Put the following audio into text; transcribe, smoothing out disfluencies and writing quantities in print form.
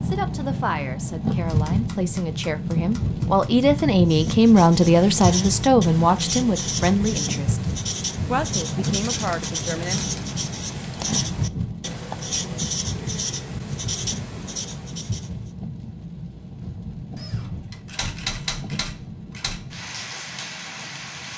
"Sit up to the fire," said Caroline, placing a chair for him, while Edith and Amy came round to the other side of the stove and watched him with friendly interest. Brussels became a part of German Empire.